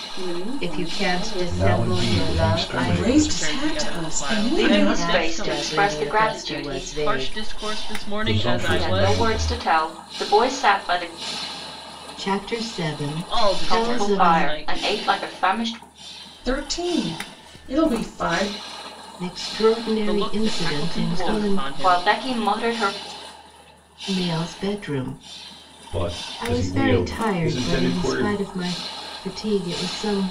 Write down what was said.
If you can't dissemble your love, I raised his hand to us. Leaving the space to express the gratitude. Harsh discourse this morning as I was. No words to tell. The boys sat by the... Chapter 7. Comfortable fire and ate like a famished... 13. It'll be 5. An extraordinary incident in England. While Becky muttered her... Neil's bedroom. But I was very tired, but in spite of my fatigue, it was some